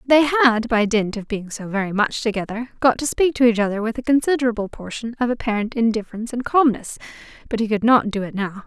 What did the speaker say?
They had, by dint of being so very much together, got to speak to each other with a considerable portion of apparent indifference and calmness, but he could not do it now.